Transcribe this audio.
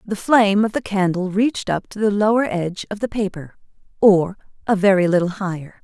the flame of the candle reached up to the lower edge of the paper, or a very little higher.